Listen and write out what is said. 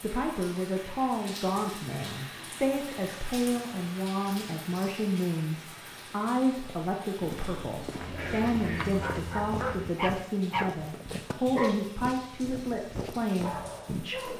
The piper was a tall, gaunt man, face as pale and wan as Martian moons, eyes electrical purple, standing against the frost of the dusking heaven, holding his pipe to his lips, playing